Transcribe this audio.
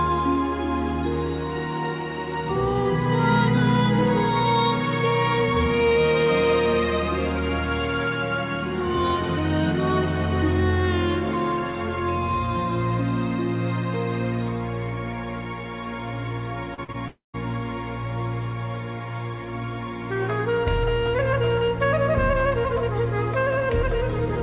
(no speech)